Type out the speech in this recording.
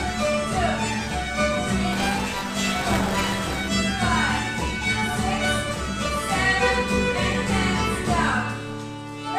(no speech)